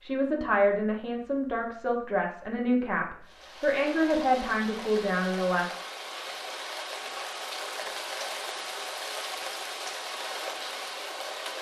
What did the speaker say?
She was attired in a handsome dark silk dress and a new cap. Her anger had had time to cool down in the last.